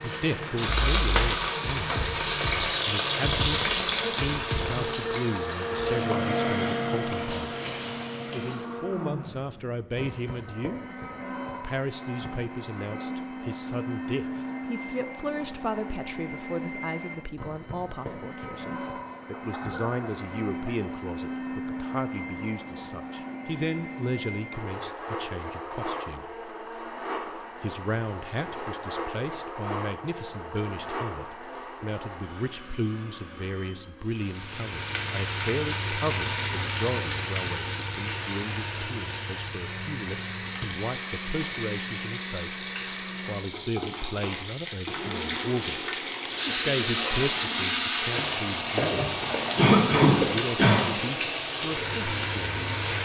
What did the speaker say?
What's this? Door 3? It's absolute pink after blue over several unexplained contemplate. Within 4 months after I bade him adieu, Paris newspapers announced his sudden death. He flourished Father Petri before the eyes of the people on all possible occasions. It was designed as a European closet, but could hardly be used as such. He then leisurely commenced a change of costume. His round hat was displaced by a magnificent burnished helmet, mounted with rich plumes of various brilliant colours. I had fairly covered the majority of railway systems during this period, as for a few minutes he wiped the perspirations in his face, while his servant played another overture organ. This gave his purchasers a chance to examine the good opportunity for a fresh journey.